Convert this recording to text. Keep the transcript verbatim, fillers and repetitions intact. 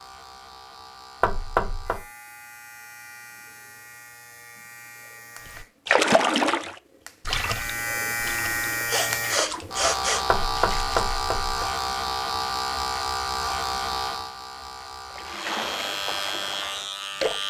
(no speech)